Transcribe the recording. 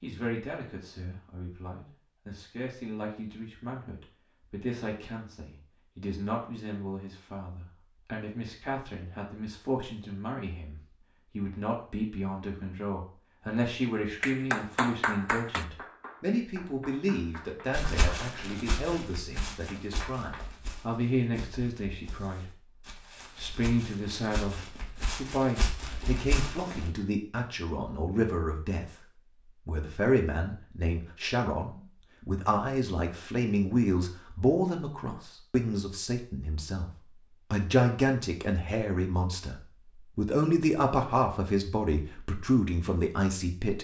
"He is very delicate, sir," I replied, "and scarcely likely to reach manhood; but this I can say, he does not resemble his father, and if Miss Katherine had the misfortune to marry him, he would not be beyond her control, unless she were extremely and foolishly indulgent." Many people believed that Dante had actually beheld the scene that he described. "I'll be here next Thursday," she cried, springing to the saddle. "Good-bye." They came flocking to the Acheron, or River of Death, where the ferryman, named Charon, with eyes like flaming wheels, bore them across wings of Satan himself, a gigantic and hairy monster, with only the upper half of his body protruding from the icy pit